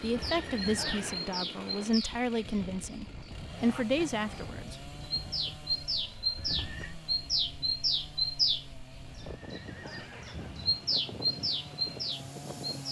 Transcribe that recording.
The effect of this piece of doggerel was entirely convincing, and for days afterwards,